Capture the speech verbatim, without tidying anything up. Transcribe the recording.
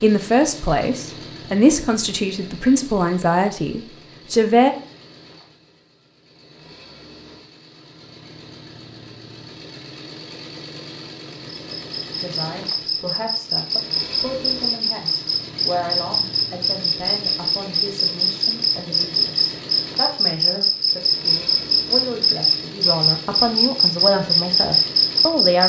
in the first place, and this constituted the principal anxiety, Javert perhaps put into my head, where I long I can depend upon his submission and obedience. That measure, said he, will reflect his honor upon you as well as on myself. Only I